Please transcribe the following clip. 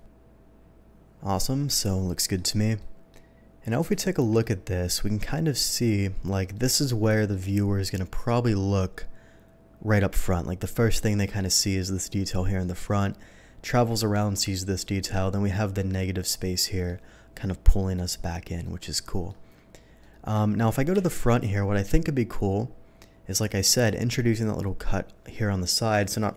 Awesome, so looks good to me. And now if we take a look at this, we can kind of see, like, this is where the viewer is going to probably look right up front. Like, the first thing they kind of see is this detail here in the front, travels around, sees this detail, then we have the negative space here kind of pulling us back in, which is cool. Now if I go to the front here, what I think would be cool is, like I said, introducing that little cut here on the side, so not